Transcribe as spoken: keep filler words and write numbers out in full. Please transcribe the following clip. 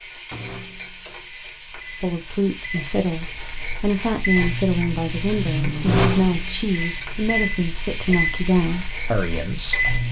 full of flutes and fiddles, and a fat man fiddling by the window, and the smell of cheese, and medicines fit to knock you down. Hurrians.